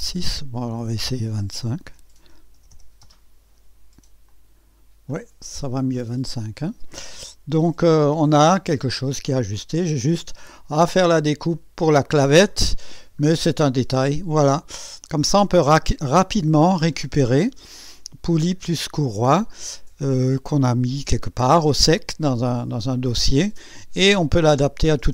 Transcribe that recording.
26. Bon, alors on va essayer 25. Ouais, ça va mieux 25. Hein. Donc on a quelque chose qui est ajusté. J'ai juste à faire la découpe pour la clavette, mais c'est un détail. Voilà. Comme ça, on peut rapidement récupérer poulie plus courroie qu'on a mis quelque part au sec dans un dossier, et on peut l'adapter à tout